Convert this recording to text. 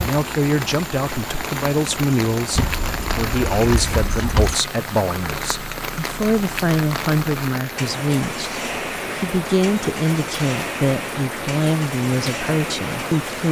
Now Carrier jumped out and took the bridles from the mules, where he always fed them oats at Ballingers. Before the final 100 mark was reached, he began to indicate that a calamity was approaching.